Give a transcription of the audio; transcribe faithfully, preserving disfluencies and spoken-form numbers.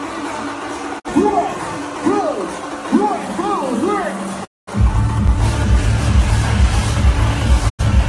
(no speech)